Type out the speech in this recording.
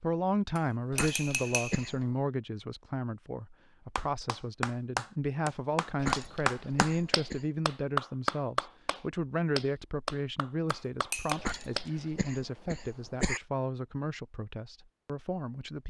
For a long time, a revision of the law concerning mortgages was clamored for. A process was demanded in behalf of all kinds of credit and in the interest of even the debtors themselves, which would render the expropriation of real estate as prompt, as easy, and as effective as that which follows a commercial protest. A reform which the